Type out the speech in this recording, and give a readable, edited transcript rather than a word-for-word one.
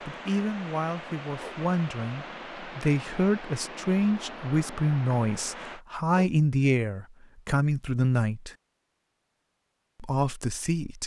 But even while he was wondering, they heard a strange whispering noise high in the air, coming through the night. Off the seat